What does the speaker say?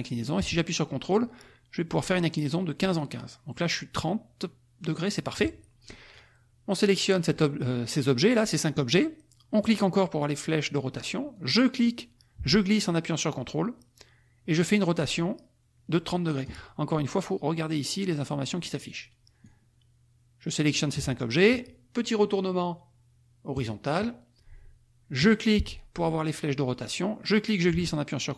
inclinaison, et si j'appuie sur CTRL, je vais pouvoir faire une inclinaison de 15 en 15. Donc là, je suis 30 degrés, c'est parfait. On sélectionne ces objets-là, ces 5 objets, on clique encore pour avoir les flèches de rotation, je clique, je glisse en appuyant sur CTRL, et je fais une rotation de 30 degrés. Encore une fois, il faut regarder ici les informations qui s'affichent. Je sélectionne ces 5 objets, petit retournement horizontal, je clique pour avoir les flèches de rotation, je clique, je glisse en appuyant sur